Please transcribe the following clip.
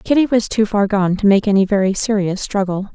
Kitty was too far gone to make any very serious struggle.